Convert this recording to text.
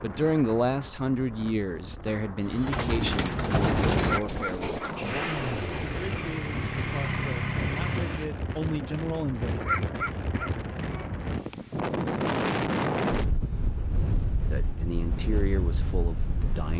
But during the last 100 years, there had been indications of a warfare launch. Not wicked, only general invasion. That in the interior was full of the dying